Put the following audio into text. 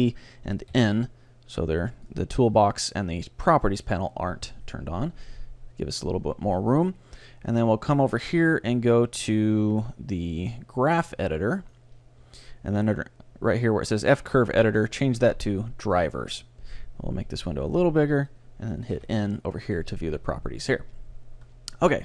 and N, so the toolbox and the properties panel aren't turned on. Give us a little bit more room. And then we'll come over here and go to the graph editor. And then right here where it says F-curve editor, change that to drivers. We'll make this window a little bigger and then hit N over here to view the properties here. Okay,